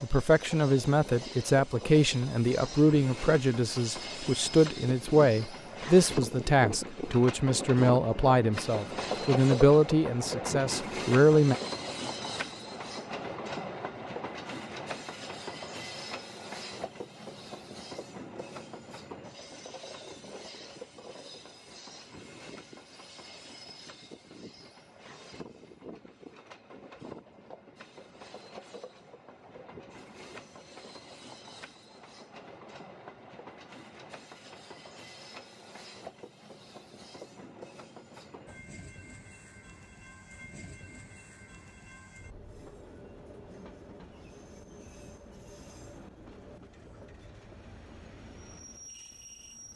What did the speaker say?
the perfection of his method, its application, and the uprooting of prejudices which stood in its way, this was the task to which Mr. Mill applied himself, with an ability and success rarely met.